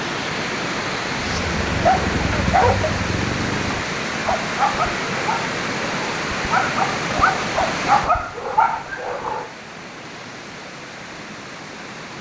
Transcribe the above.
(no speech)